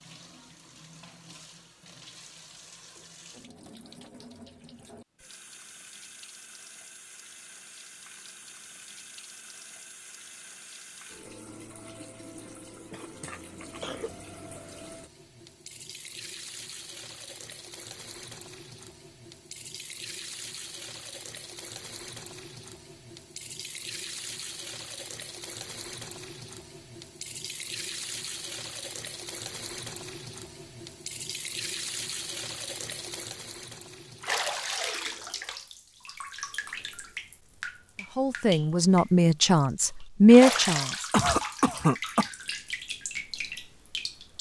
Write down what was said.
The whole thing was not mere chance. Mere chance.